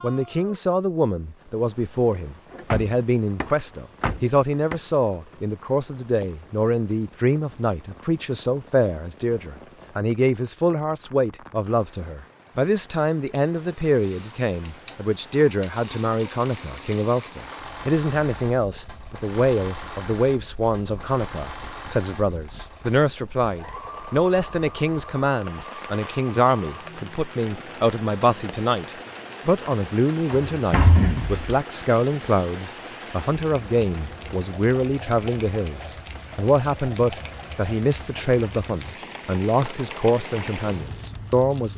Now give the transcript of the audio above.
When the king saw the woman that was before him, that he had been in quest of, he thought he never saw in the course of the day, nor in the dream of night, a creature so fair as Deirdre, and he gave his full heart's weight of love to her. By this time the end of the period came at which Deirdre had to marry Connachar, king of Ulster. "It isn't anything else but the wail of the wave swans of Connachar," said his brothers. The nurse replied, "No less than a king's command and a king's army could put me out of my bothy tonight." But on a gloomy winter night, with black scowling clouds, a hunter of game was wearily travelling the hills, and what happened but that he missed the trail of the hunt, and lost his course and companions. The storm was